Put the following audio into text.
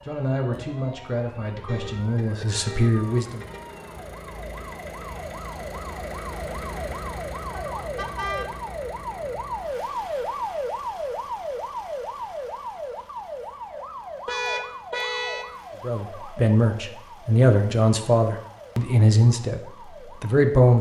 John and I were too much gratified to question Lilith's superior wisdom. Brother, Ben Murch, and the other, John's father, in his instep. The very poem